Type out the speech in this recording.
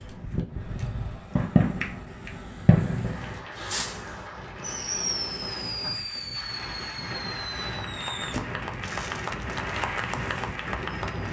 (no speech)